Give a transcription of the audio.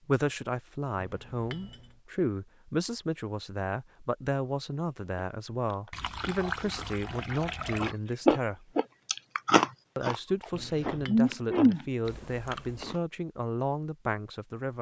Whither should I fly but home? True, Mrs. Mitchell was there, but there was another there as well. Even Christie would not do in this terror. I stood forsaken and desolate in the field they had been searching along the banks of the river.